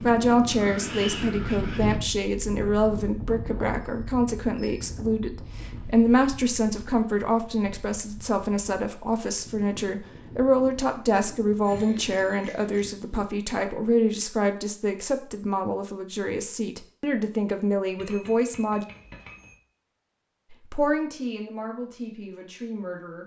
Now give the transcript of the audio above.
Fragile chairs, lace petticoat, lampshades, and irrelevant bric-a-brac are consequently excluded, and the master's sense of comfort often expresses itself in a set of office furniture, a roller-top desk, a revolving chair, and others of the puffy type already described as the accepted model of a luxurious seat. I wondered to think of Millie with her voice pouring tea in the marble teepee of a tree murderer.